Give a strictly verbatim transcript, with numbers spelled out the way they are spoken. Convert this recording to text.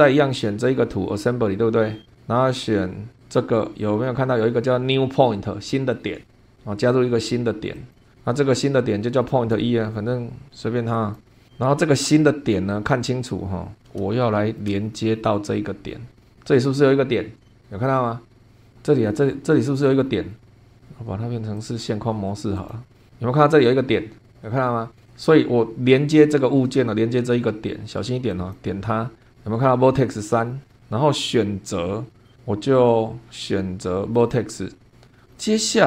再一样选这一个图 assembly 对不对？然后选这个有没有看到有一个叫 new point 新的点啊，加入一个新的点，那这个新的点就叫 point 一啊，反正随便它。然后这个新的点呢，看清楚哈，我要来连接到这一个点，这里是不是有一个点？有看到吗？这里啊，这里这里是不是有一个点？我把它变成是线框模式好了。有没有看到这里有一个点？有看到吗？所以我连接这个物件呢，连接这一个点，小心一点哦，点它。有没有看到 Vortex 三？然后选择，我就选择 Vortex。接下